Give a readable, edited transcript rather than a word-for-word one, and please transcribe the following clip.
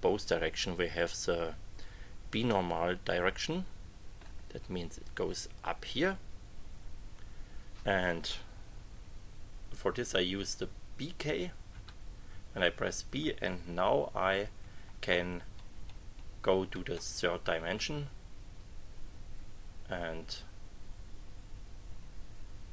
both directions. We have the binormal direction. That means it goes up here. And for this I use the B key. And I press B, and now I can go to the third dimension and